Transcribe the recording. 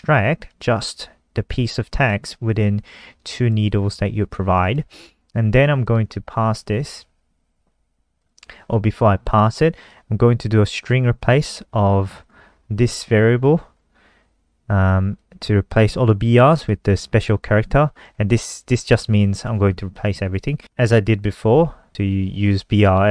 drag just the piece of text within 2 needles that you provide. And then I'm going to pass this, or before I pass it, I'm going to do a string replace of this variable to replace all the BRs with the special character. And this just means I'm going to replace everything as I did before, to use BR